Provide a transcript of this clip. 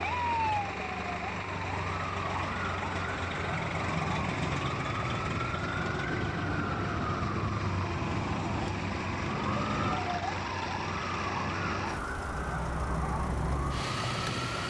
(no speech)